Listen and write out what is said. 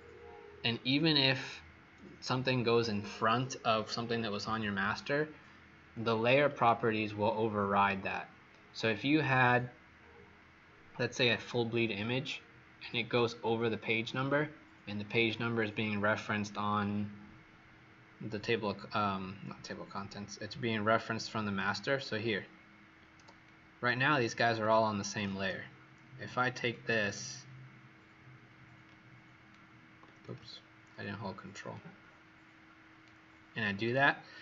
And even if something goes in front of something that was on your master, the layer properties will override that. So if you had, let's say, a full bleed image and it goes over the page number, and the page number is being referenced on the table of, not table of contents, it's being referenced from the master. So here, right now these guys are all on the same layer. If I take this, oops, I didn't hold control, and I do that,